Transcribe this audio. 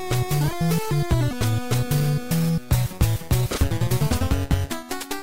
(no speech)